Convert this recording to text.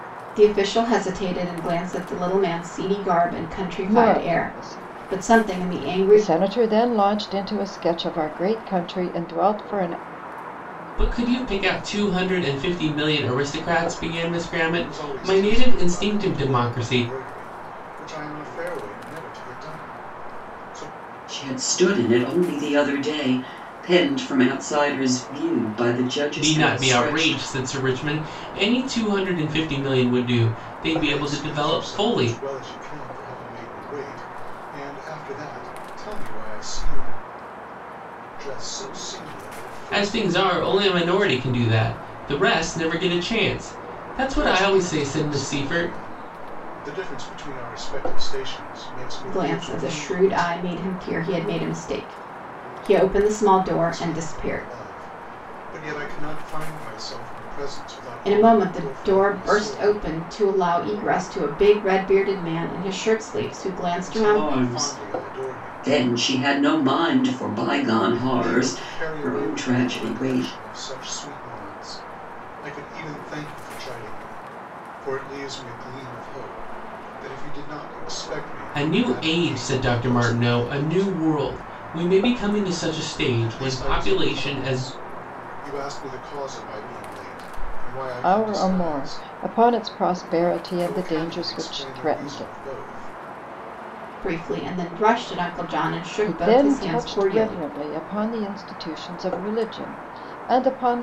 The official hesitated and glanced at the little man's seedy garb and countrified air. But something in the angry... The senator then launched into a sketch of our great country and dwelt for an... But could you pick out 250 million aristocrats, began Miss Grammont. My native instinctive democracy... Which I am in a fair way never to get done. She had stood in it only the other day, penned from outsiders' view by the judge's... Need not be outraged, said Sir Richmond. Any 250 million would do. They'd be able to develop fully. As well as you can for having made me wait. And after that, tell me why I see you dressed so singularly. As things are, only a minority can do that. The rest never get a chance. That's what I always say, said Miss Seyffert. The difference between our respective stations makes me... A glance of the shrewd eye made him fear he had made a mistake. He opened the small door and disappeared. But yet I cannot find myself in your presence without... In a moment, the door burst open to allow egress to a big red-bearded man in his shirt sleeves who glanced around. Then she had no mind for bygone horrors. Her own tragedy weighed. Such sweet moments. I could even thank you for chiding me, for it leaves me a gleam of hope that if you did not expect me... A new age, said Dr. Martineau, a new world. We may be coming to such a stage when population as... You asked me the cause of my being late, and why I... Hour or more, upon its prosperity and the dangers which threatened it. Briefly, and then rushed at Uncle John and shook both his hands cordially. Upon the institutions of religion, and upon